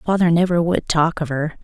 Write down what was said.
Father never would talk of her.